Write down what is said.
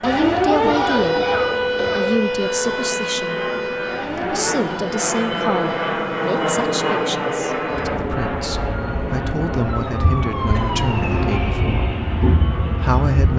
A unity of idea, a unity of superstition, the pursuit of the same calling, made such patience. To the prince, I told them what had hindered my return the day before, how I had